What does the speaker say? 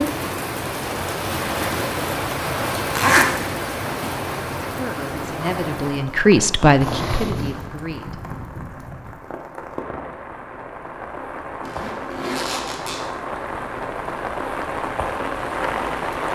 Is inevitably increased by the cupidity of greed.